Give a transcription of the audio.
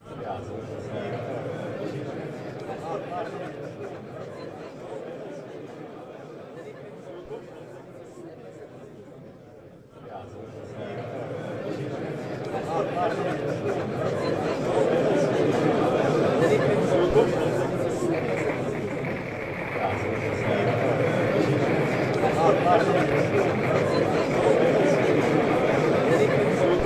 (no speech)